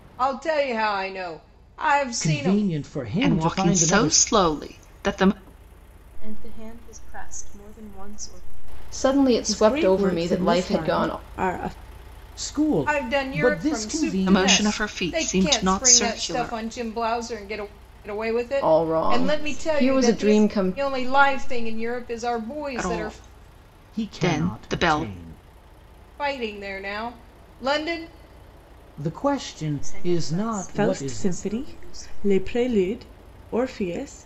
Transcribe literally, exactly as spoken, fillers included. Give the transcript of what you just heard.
I'll tell you how I know. I've seen him. Convenient for him and to walking find so another... slowly that the and the hand was pressed more than once or suddenly it swept over me that life had gone are school. I've done Europe from soup to the motion of her feet they seemed can't not spring circular. That stuff on Jim Blauser and get, a, get away with it. All wrong. And let me tell Here you was that a dream the, come the only live thing in Europe is our boys At that all. are he cannot then the bell fighting there now. London. The question is not Faust what is Symphony, Les Préludes, Orpheus,